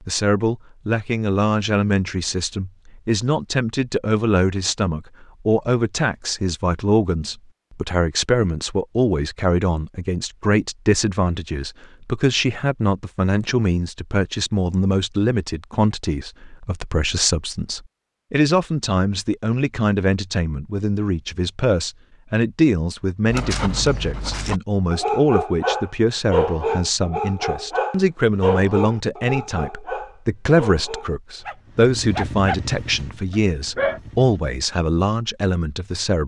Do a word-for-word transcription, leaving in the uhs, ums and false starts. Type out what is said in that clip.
The cerebral, lacking a large alimentary system, is not tempted to overload his stomach or overtax his vital organs. But our experiments were always carried on against great disadvantages because she had not the financial means to purchase more than the most limited quantities of the precious substance. It is oftentimes the only kind of entertainment within the reach of his purse, and it deals with many different subjects, in almost all of which the pure cerebral has some interest. The clumsy criminal may belong to any type. The cleverest crooks, those who defy detection for years, always have a large element of the cerebral